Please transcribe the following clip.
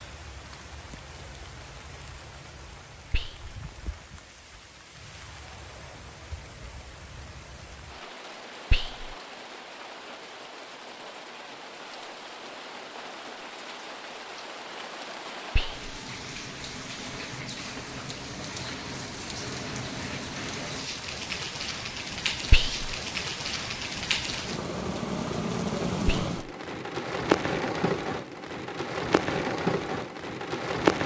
(no speech)